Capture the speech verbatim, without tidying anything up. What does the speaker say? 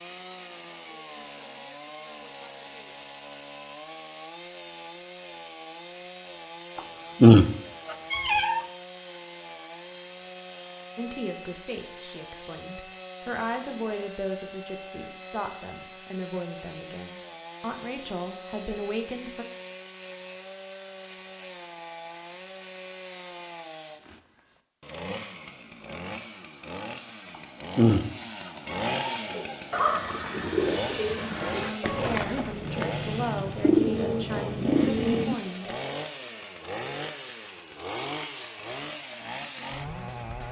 Mm. Guarantee of good faith, she explained. Her eyes avoided those of the gypsy, sought them, and avoided them again. Aunt Rachel had been awakened from Mm. air from the church below, there came the chiming of Christmas coins.